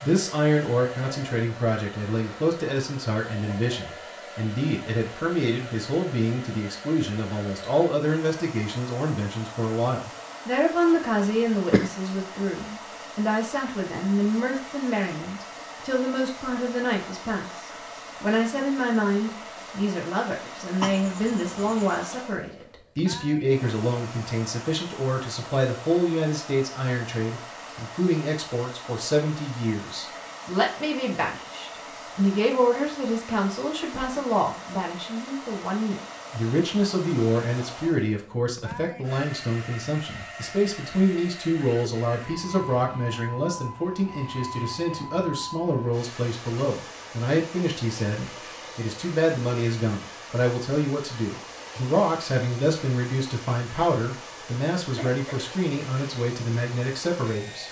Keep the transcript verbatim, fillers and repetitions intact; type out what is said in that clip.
This iron ore concentrating project had lain close to Edison's heart and ambition. Indeed, it had permeated his whole being to the exclusion of almost all other investigations or inventions for a while. Thereupon Makazi and the witnesses withdrew, and I sat with them in mirth and merriment till the most part of the night was past, when I said in my mind, "These are lovers, and they have been this long while separated." These few acres alone contain sufficient ore to supply the whole United States iron trade, including exports, for seventy years. Let me be banished. And he gave orders that his council should pass a law banishing him for one year. The richness of the ore and its purity, of course, affect the limestone consumption. The space between these two rolls allowed pieces of rock measuring less than fourteen inches to descend to other smaller rolls placed below. When I had finished, he said, "It is too bad the money is gone, but I will tell you what to do." The rocks having thus been reduced to fine powder, the mass was ready for screening on its way to the magnetic separators.